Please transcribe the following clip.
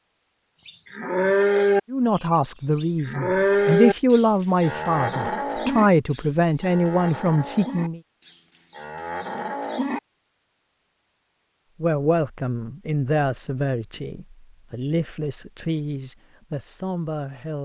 Do not ask the reason, and if you love my father, try to prevent anyone from seeking me. Were welcome in their severity the leafless trees, the sombre hills.